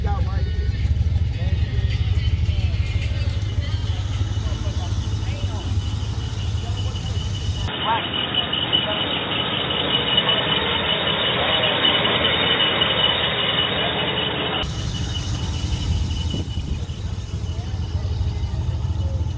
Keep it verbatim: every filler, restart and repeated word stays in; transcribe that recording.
(no speech)